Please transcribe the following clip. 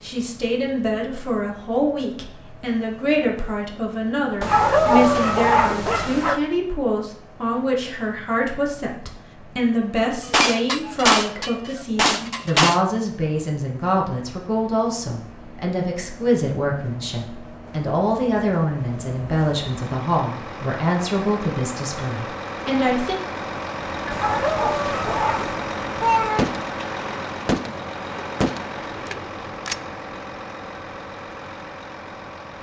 She stayed in bed for a whole week and the greater part of another, missing thereby the 2 candy pools on which her heart was set, and the best sleighing frolic of the season. The vases, basins, and goblets were gold also, and of exquisite workmanship, and all the other ornaments and embellishments of the hall were answerable to this display. And I think